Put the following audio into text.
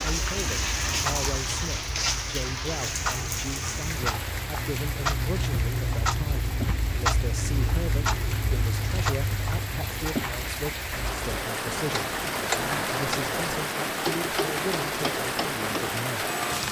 A. Taylor, R.O. Smith, J. Grout and G. Stanley have given ungrudgingly of their time. Mr. C. Herbert, Windows Treasurer at Petfield, Alresford, and State of Precision. Mrs. Benton at Field for Women for the Union of Men.